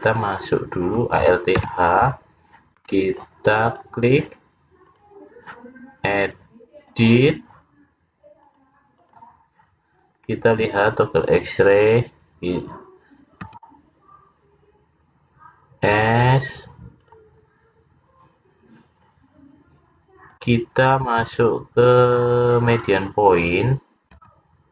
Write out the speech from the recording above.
kita masuk dulu ALTH, kita klik edit, kita lihat toggle X-ray S, kita masuk ke median point,